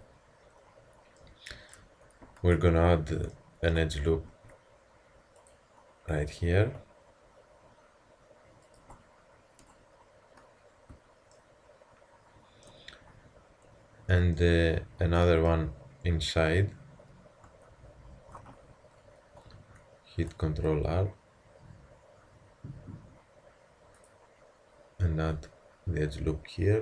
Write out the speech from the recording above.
We're gonna add an edge loop right here. And another one inside. Hit Ctrl R and add the edge loop here.